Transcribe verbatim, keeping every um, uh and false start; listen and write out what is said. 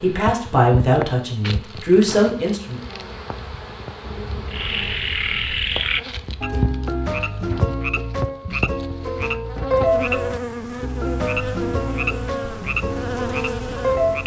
He passed by without touching me, drew some instrument.